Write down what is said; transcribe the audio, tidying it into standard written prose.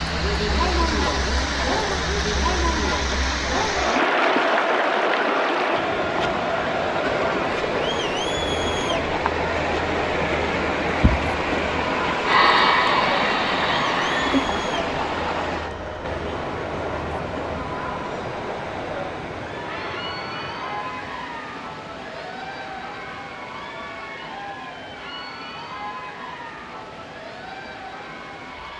(no speech)